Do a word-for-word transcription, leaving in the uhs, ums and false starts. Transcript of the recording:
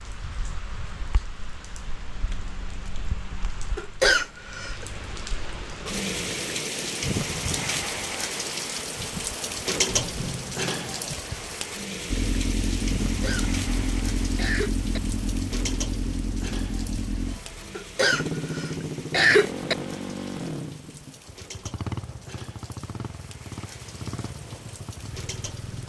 (no speech)